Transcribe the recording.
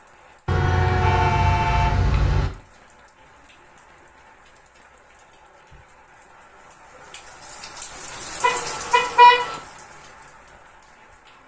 (no speech)